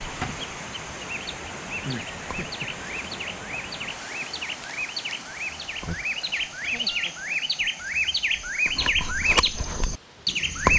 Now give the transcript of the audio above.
(no speech)